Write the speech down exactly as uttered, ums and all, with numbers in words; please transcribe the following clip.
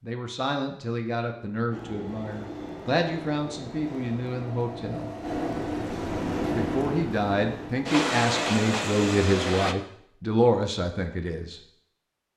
They were silent till he got up the nerve to admire. Glad you found some people you knew in the hotel. Before he died, Pinky asked me to go get his wife, Dolores, I think it is.